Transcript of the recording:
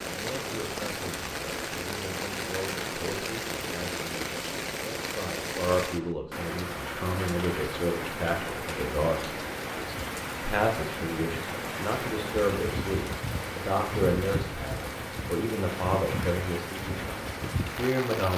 For our people, it's going to be common with a sort of passion for the dark passage from which not to disturb their sleep. The doctor and nurse or even the father carrying his sleeping. Here, Madame